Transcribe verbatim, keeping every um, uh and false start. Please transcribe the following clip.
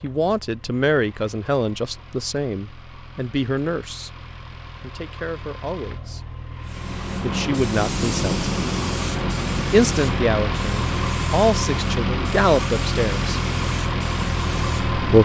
He wanted to marry Cousin Helen just the same, and be her nurse, and take care of her always. But she would not consent. The instant the hour came, all six children galloped upstairs.